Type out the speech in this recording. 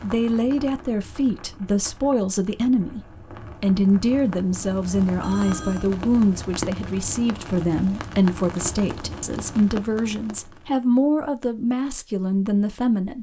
They laid at their feet the spoils of the enemy, and endeared themselves in their eyes by the wounds which they had received for them and for the state. In diversions have more of the masculine than the feminine.